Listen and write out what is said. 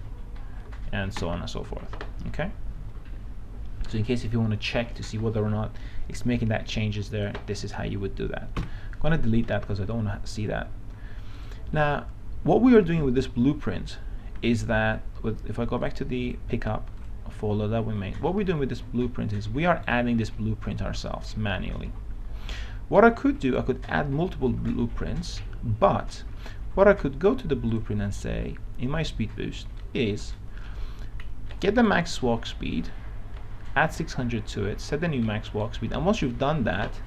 and so on and so forth. Okay, so in case if you want to check to see whether or not it's making that changes there, this is how you would do that. I'm going to delete that because I don't want to see that. Now what we are doing with this blueprint is that if I go back to the pickup folder that we made, what we're doing with this blueprint is we are adding this blueprint ourselves manually. What I could do, I could add multiple blueprints, but what I could go to the blueprint and say in my speed boost is get the max walk speed, add 600 to it, set the new max walk speed, and once you've done that,